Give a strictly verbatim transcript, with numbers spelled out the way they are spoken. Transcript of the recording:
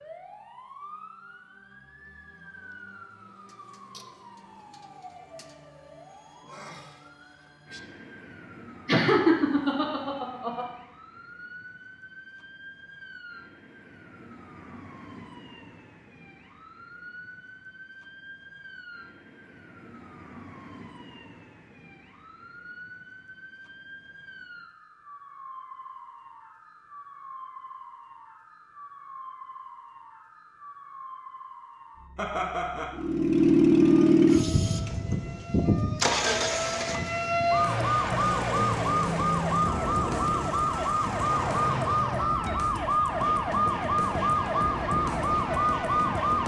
(no speech)